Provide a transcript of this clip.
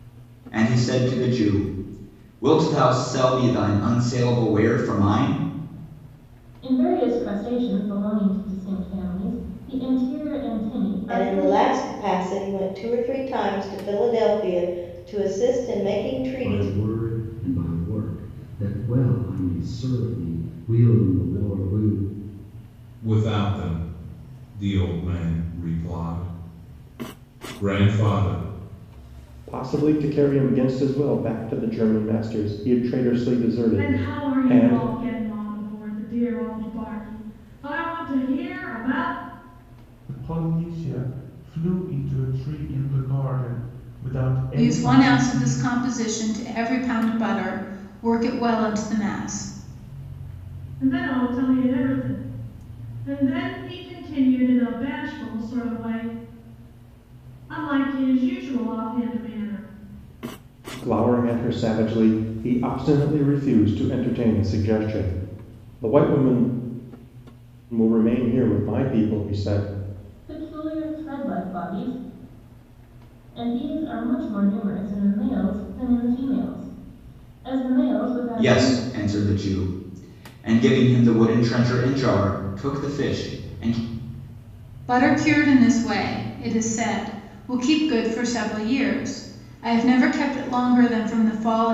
And he said to the Jew, "Wilt thou sell me thine unsaleable ware for mine?" In various crustaceans belonging to distinct families, the anterior antennae are... And in relaxed capacity went 2 or 3 times to Philadelphia to assist in making treaties by word and by work, that well I may serve thee, wielding the Lord woo. Without them, the old man replied. Grandfather. Possibly to carry him against his will back to the German masters he had traitorously deserted. And how are you all getting on aboard the dear old barkie? I want to hear about... Polynesia flew into a tree in the garden without any... Use 1 ounce of this composition to every pound of butter. Work it well into the mass. And then I'll tell you everything. And then he continued in a bashful sort of way, unlike his usual offhand manner. Glowering at her savagely, he obstinately refused to entertain the suggestion. "The white woman will remain here with my people," he said. Peculiar thread-like bodies, and these are much more numerous in the males than in the females. As the males without... "Yes," answered the Jew, and giving him the wooden trencher and jar, took the fish and... "Butter cured in this way, it is said, will keep good for several years. I have never kept it longer than from the fall